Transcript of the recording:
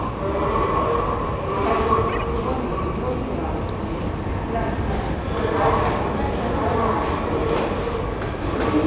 (no speech)